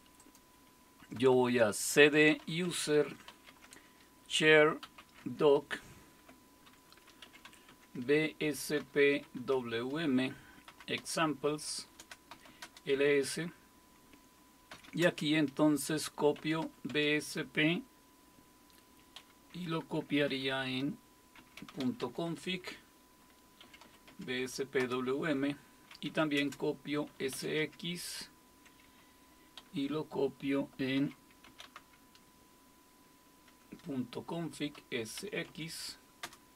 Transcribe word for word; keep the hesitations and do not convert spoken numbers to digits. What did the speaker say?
yo voy a cd user share doc bspwm examples ls, y aquí entonces copio bsp y lo copiaría en .config bspwm, y también copio sx y lo copio en .config sx,